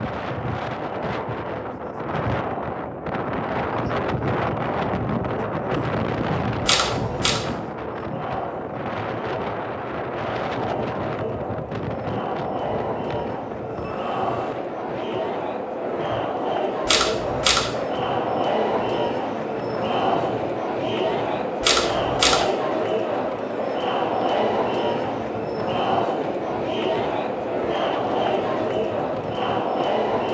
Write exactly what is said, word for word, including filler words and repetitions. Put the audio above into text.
(no speech)